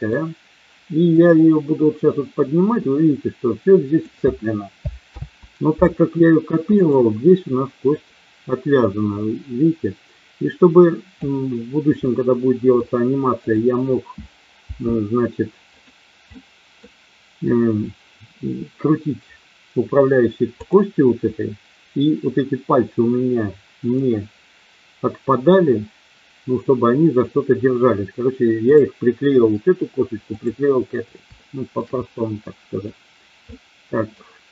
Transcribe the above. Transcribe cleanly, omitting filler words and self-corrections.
И я ее буду вот сейчас вот поднимать. Вы видите, что все здесь сцеплено. Но так как я ее копировал, здесь у нас кость отвязана. Видите? И чтобы в будущем, когда будет делаться анимация, я мог, значит, крутить управляющей костью вот этой, и вот эти пальцы у меня не отпадали, ну, чтобы они за что-то держались. Короче, я их приклеил, вот эту косточку приклеил к этой. Ну, по-простому, так сказать. Так,